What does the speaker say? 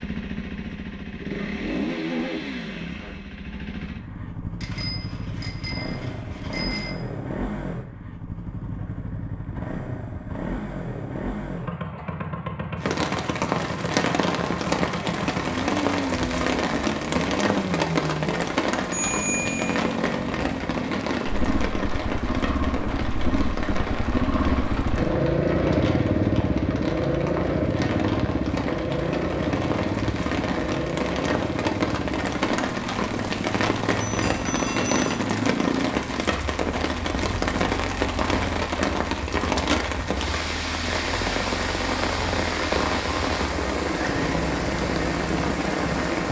(no speech)